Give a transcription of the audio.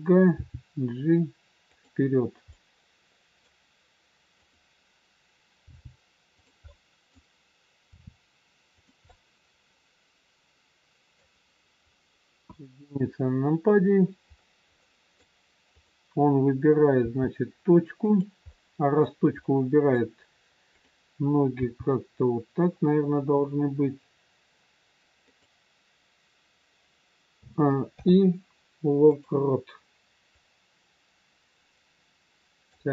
Г, G, вперед. Единица на нампаде. Он выбирает, значит, точку. А раз точку выбирает, ноги как-то вот так, наверное, должны быть. И локрот.